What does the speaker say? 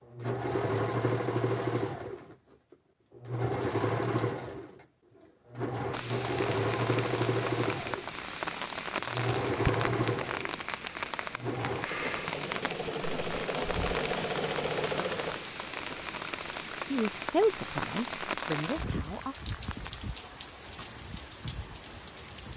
He was so surprised, he looked how